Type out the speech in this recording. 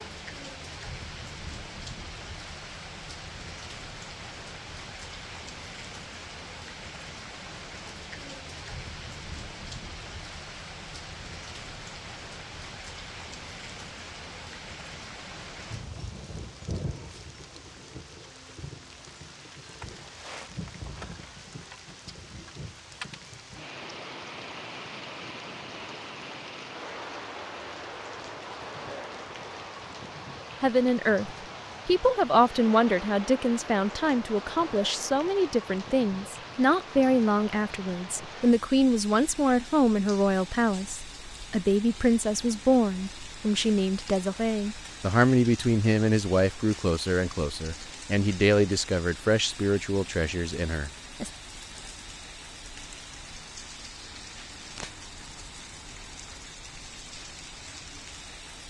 Heaven and Earth. People have often wondered how Dickens found time to accomplish so many different things. Not very long afterwards, when the Queen was once more at home in her royal palace, a baby princess was born, whom she named Desiree. The harmony between him and his wife grew closer and closer, and he daily discovered fresh spiritual treasures in her.